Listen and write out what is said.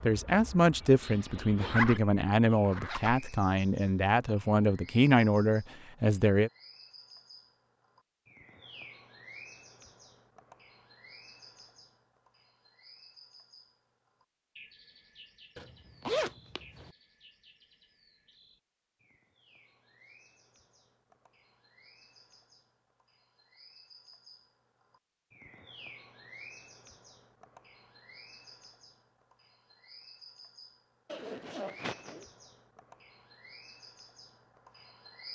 There's as much difference between the hunting of an animal of the cat kind and that of one of the canine order as there is.